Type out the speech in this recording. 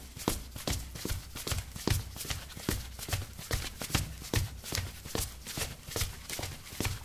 (no speech)